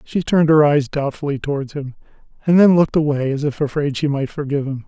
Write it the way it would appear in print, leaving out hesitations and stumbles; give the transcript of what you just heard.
She turned her eyes doubtfully towards him, and then looked away as if afraid she might forgive him.